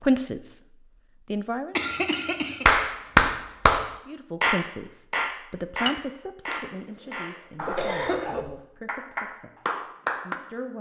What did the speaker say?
Quinces. The environment? Beautiful quinces. But the plant was subsequently introduced into with almost perfect success. We stir